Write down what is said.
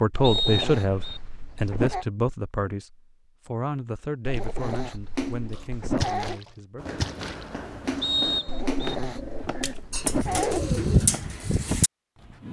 were told they should have, and this to both the parties. For on the third day before mentioned, when the king celebrated his birthday.